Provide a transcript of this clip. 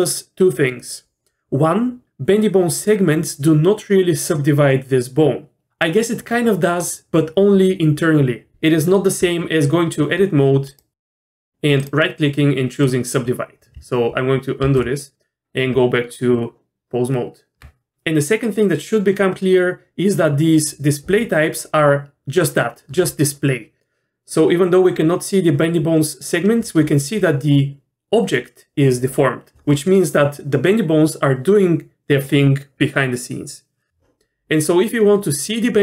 us two things. One, bendy bone segments do not really subdivide this bone. I guess it kind of does, but only internally. It is not the same as going to edit mode and right-clicking and choosing subdivide. So I'm going to undo this and go back to pose mode. And the second thing that should become clear is that these display types are just that, just display. So even though we cannot see the bendy bones segments, we can see that the object is deformed, which means that the bendy bones are doing their thing behind the scenes. And so if you want to see the